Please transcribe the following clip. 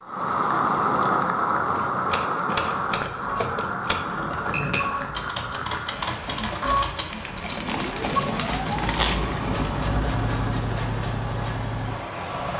(no speech)